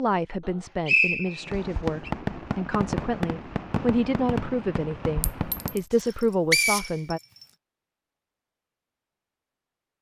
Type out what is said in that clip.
life had been spent in administrative work, and consequently, when he did not approve of anything, his disapproval was softened by